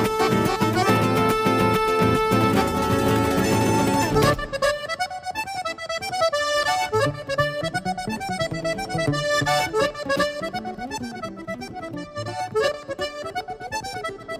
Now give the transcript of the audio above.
(no speech)